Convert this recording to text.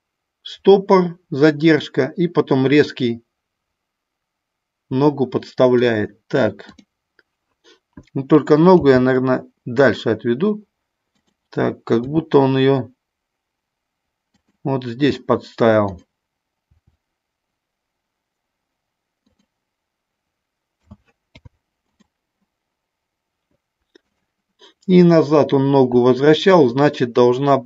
Стопор, задержка и потом резкий. Ногу подставляет. Так. Ну, только ногу я, наверное, дальше отведу. Так, как будто он ее вот здесь подставил. И назад он ногу возвращал, значит, должна